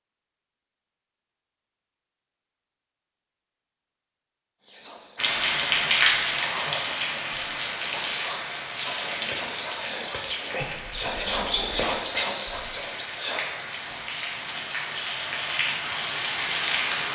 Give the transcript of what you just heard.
(no speech)